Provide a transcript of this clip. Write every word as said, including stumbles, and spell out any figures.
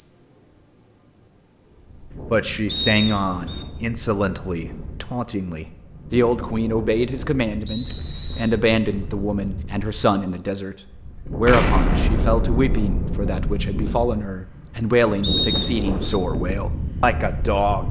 But she sang on, insolently, tauntingly. The old queen obeyed his commandment, and abandoned the woman and her son in the desert. Whereupon she fell to weeping for that which had befallen her, and wailing with exceeding sore wail. Like a dog,